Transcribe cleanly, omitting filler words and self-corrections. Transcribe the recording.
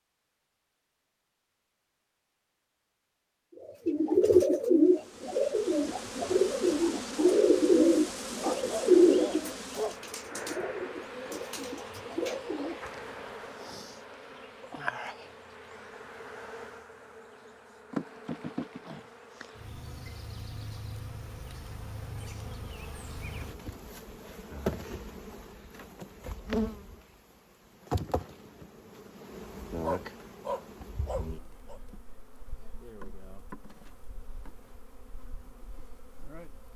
Look.